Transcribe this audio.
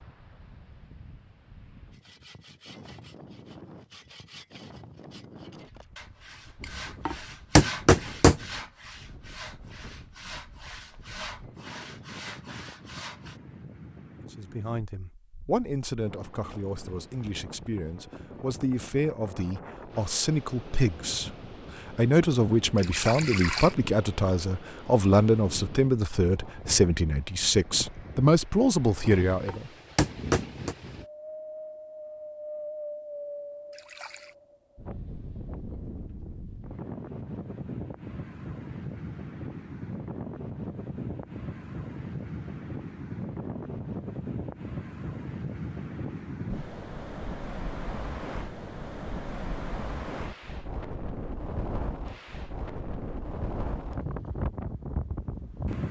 which is behind him. One incident of Cagliostro's English experience was the affair of the arsenical pigs, a notice of which may be found in the Public Advertiser of London of September the 3rd, 1786. The most plausible theory, however,